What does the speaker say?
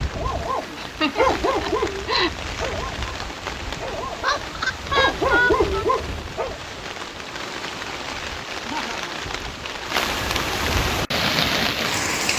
(no speech)